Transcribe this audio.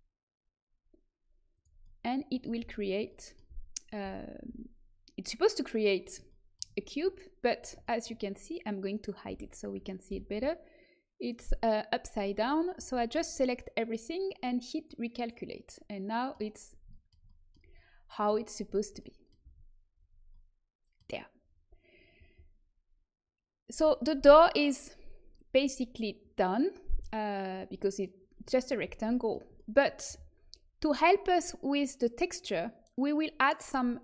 And it will create, it's supposed to create a cube, but as you can see, I'm going to hide it so we can see it better. It's upside down, so I just select everything and hit recalculate, and now it's how it's supposed to be. There. So the door is basically done because it's just a rectangle, but to help us with the texture, we will add some